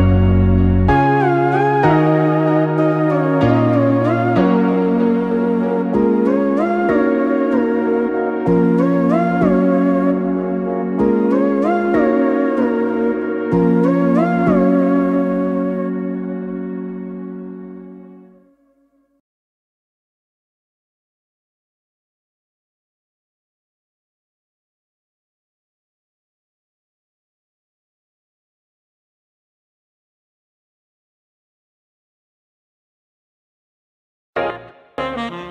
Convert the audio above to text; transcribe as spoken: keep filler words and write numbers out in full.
(no speech)